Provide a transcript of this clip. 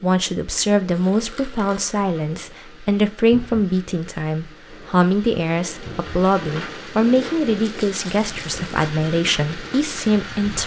one should observe the most profound silence and refrain from beating time, humming the airs, applauding, or making ridiculous gestures of admiration. He seemed entirely